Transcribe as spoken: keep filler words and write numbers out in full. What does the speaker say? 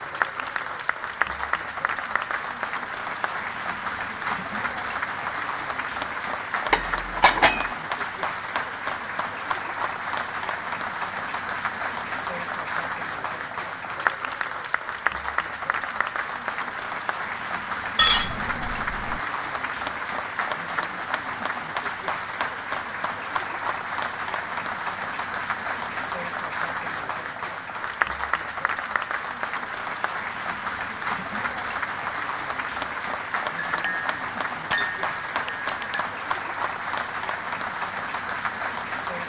(no speech)